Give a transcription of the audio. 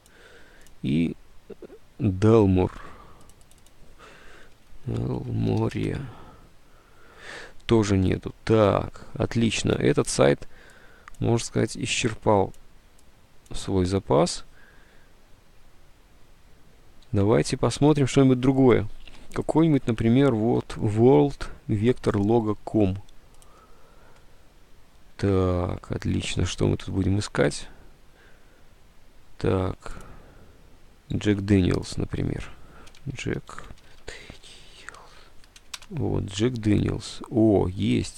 и Делмор. Делмория. Тоже нету. Так, отлично. Этот сайт, можно сказать, исчерпал свой запас. Давайте посмотрим что-нибудь другое. Какой-нибудь, например, вот worldvectorlogo.com. Так, отлично. Что мы тут будем искать? Так, Джек Дэниелс, например. Джек Дэниелс. О, есть.